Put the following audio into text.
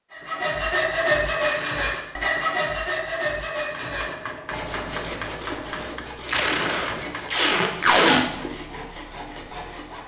(no speech)